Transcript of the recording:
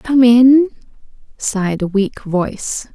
Come in, sighed a weak voice.